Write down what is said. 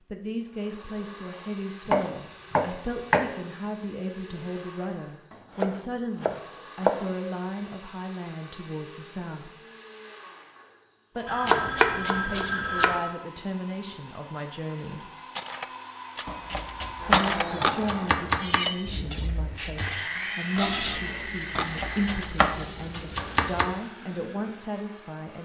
but these gave place to a heavy swell. I felt sick and hardly able to hold the rudder, when suddenly I saw a line of high land towards the south. But I was impatient to arrive at the termination of my journey, and I could draw my determination in my face, and gnashed his teeth in the impotence of anger, to die and at once satisfy and